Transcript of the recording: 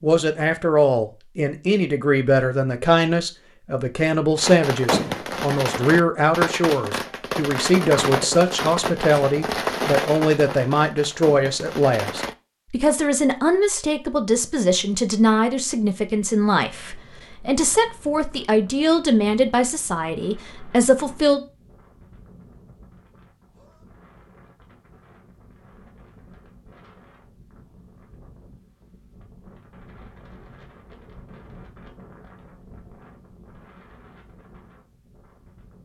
Was it, after all, in any degree better than the kindness of the cannibal savages on those drear outer shores who received us with such hospitality, but only that they might destroy us at last? Because there is an unmistakable disposition to deny their significance in life, and to set forth the ideal demanded by society as a fulfilled